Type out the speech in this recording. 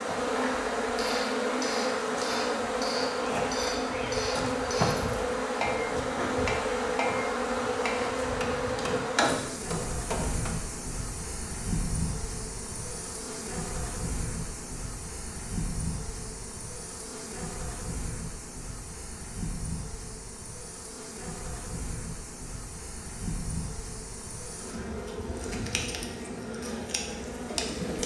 (no speech)